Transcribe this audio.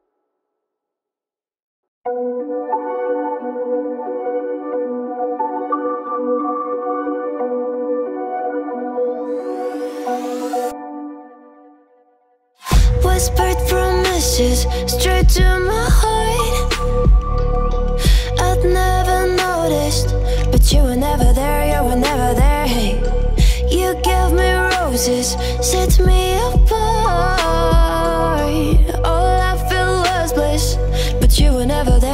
Whispered promises straight to my heart. I'd never noticed, but you were never there, you were never there. Hey, you gave me roses, set me apart. All I feel was bliss, but you were never there.